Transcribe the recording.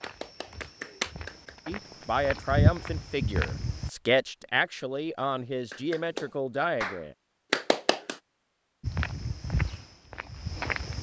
by a triumphant figure, sketched actually on his geometrical diagram.